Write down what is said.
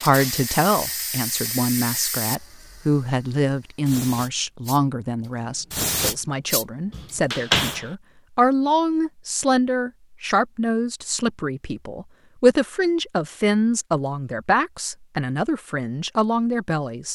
"Hard to tell," answered one muskrat, who had lived in the marsh longer than the rest. "Those, my children," said their teacher, "are long, slender, sharp-nosed, slippery people, with a fringe of fins along their backs and another fringe along their bellies.